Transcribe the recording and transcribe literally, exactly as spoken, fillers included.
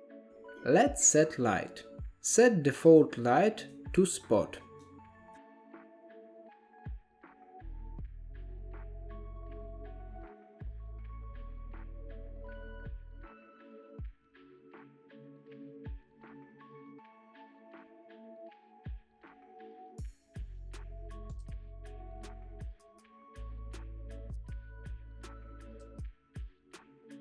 Let's set light. Set default light to spot.